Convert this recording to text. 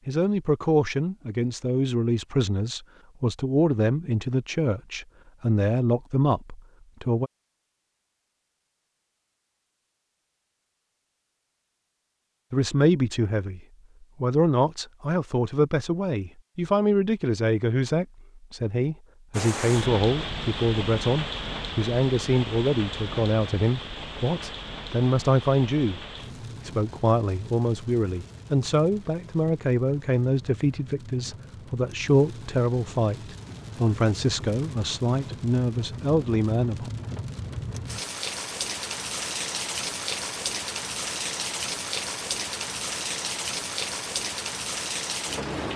His only precaution against those released prisoners was to order them into the church, and there lock them up, to await the risk may be too heavy. Whether or not, I have thought of a better way. You find me ridiculous, Cahusac, said he, as he came to a halt before the Breton, whose anger seemed already to have gone out of him. What, then must I find you? He spoke quietly, almost wearily. And so, back to Maracaibo came those defeated victors of that short, terrible fight. Don Francisco, a slight, nervous, elderly man